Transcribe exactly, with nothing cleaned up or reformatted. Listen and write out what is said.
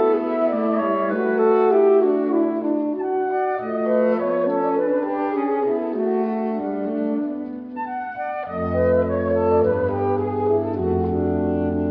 (no speech)